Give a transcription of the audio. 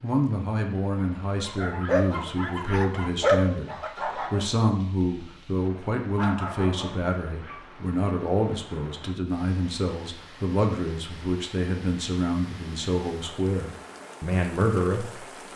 Among the high-born and high-spirited youths who repaired to his standard were some who, though quite willing to face a battery, were not at all disposed to deny themselves the luxuries with which they had been surrounded in Soho Square. Man murderer,